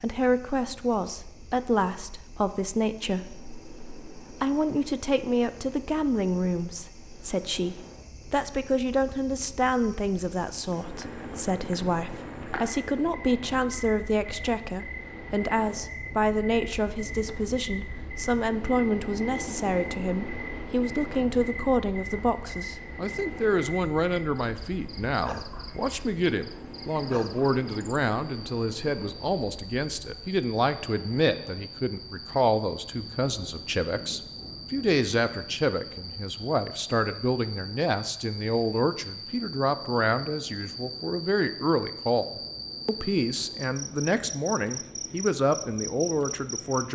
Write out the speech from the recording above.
and her request was, at last, of this nature. "I want you to take me up to the gambling rooms," said she. "That's because you don't understand things of that sort," said his wife. As he could not be Chancellor of the Exchequer, and as, by the nature of his disposition, some employment was necessary to him, he was looking to the cording of the boxes. "I think there is one right under my feet now. Watch me get him." Longueville bored into the ground until his head was almost against it. He didn't like to admit that he couldn't recall those two cousins of Chebec's. A few days after Chebec and his wife started building their nest in the old orchard, Peter dropped around as usual for a very early call. No peace, and the next morning he was up in the old orchard before